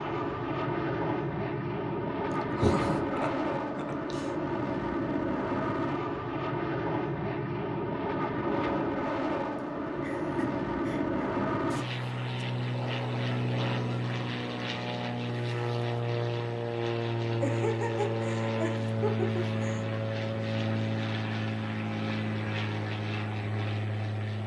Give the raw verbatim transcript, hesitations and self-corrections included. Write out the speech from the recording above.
(no speech)